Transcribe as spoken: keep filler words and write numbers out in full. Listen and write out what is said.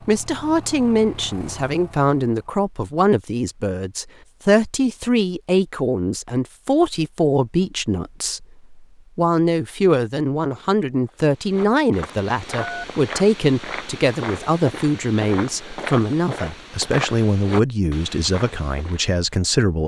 Mister Harting mentions having found in the crop of one of these birds thirty-three acorns and forty-four beech nuts, while no fewer than one hundred thirty-nine of the latter were taken, together with other food remains, from another. Especially when the wood used is of a kind which has considerable